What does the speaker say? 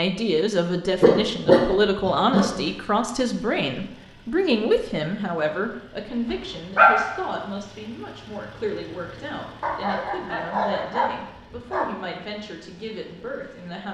Ideas of a definition of political honesty crossed his brain, bringing with him, however, a conviction that his thought must be much more clearly worked out than it could be on that day, before he might venture to give it birth in the house.